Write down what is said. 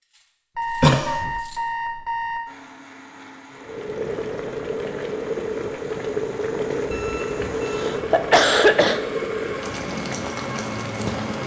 (no speech)